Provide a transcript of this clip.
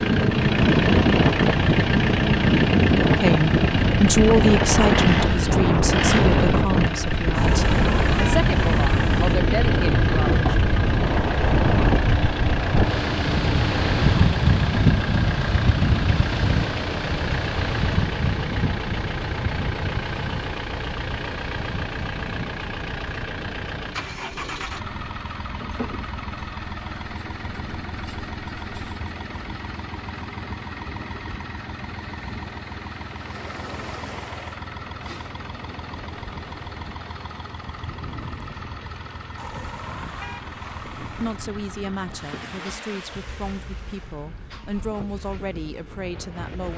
came, and to all the excitement of his dream succeeded the calmness of reality. The second Quran, although dedicated to Allah, not so easy a matter, for the streets were thronged with people, and Rome was already a prey to that low